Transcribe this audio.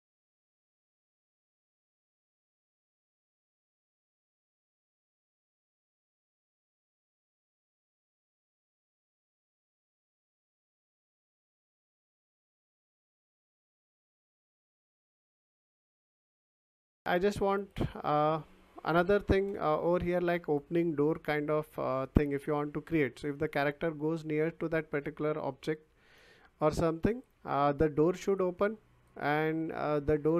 I just want another thing over here, like opening door kind of thing if you want to create. So if the character goes near to that particular object or something, the door should open, and the door